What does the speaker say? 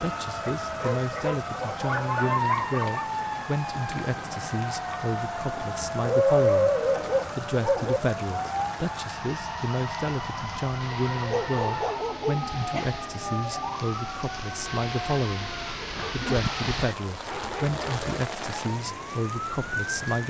Duchesses, the most delicate and charming women in the world, went into ecstasies over couplets like the following, addressed to the Federals. Duchesses, the most delicate and charming women in the world, went into ecstasies over couplets like the following, addressed to the Federals. Went into ecstasies over couplets like